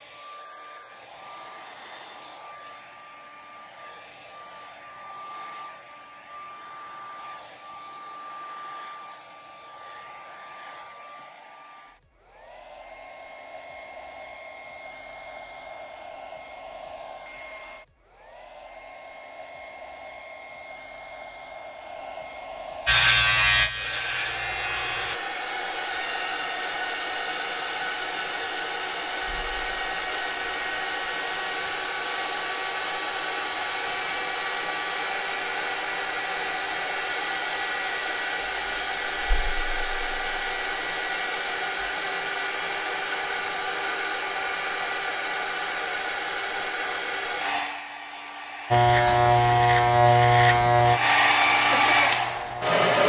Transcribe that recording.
(no speech)